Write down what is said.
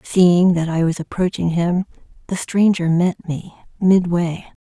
Seeing that I was approaching him, the stranger met me midway.